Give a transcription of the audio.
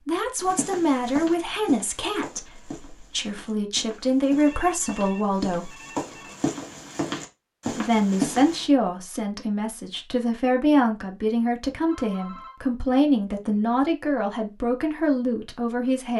That's what's the matter with Hannah's cat, cheerfully chipped in the irrepressible Waldo. Then Licentio sent a message to the fair Bianca bidding her to come to him, complaining that the naughty girl had broken her lute over his head.